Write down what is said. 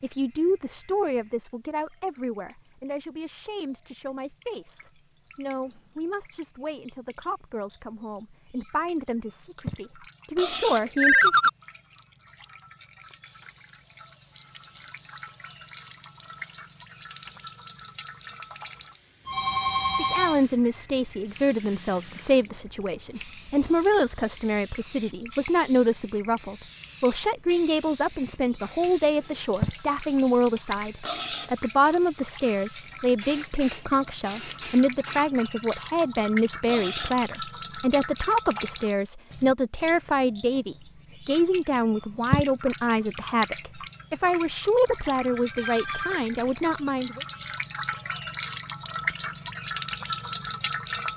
If you do, the story of this will get out everywhere, and I shall be ashamed to show my face. No, we must just wait until the Kopp girls come home, and bind them to secrecy. To be sure, he insisted. The Allens and Miss Stacy exerted themselves to save the situation, and Marilla's customary placidity was not noticeably ruffled. We'll shut Green Gables up and spend the whole day at the shore, daffing the world aside. At the bottom of the stairs lay a big pink conch shell amid the fragments of what had been Miss Barry's platter, and at the top of the stairs knelt a terrified Davy, gazing down with wide-open eyes at the havoc. If I were sure the platter was the right kind, I would not mind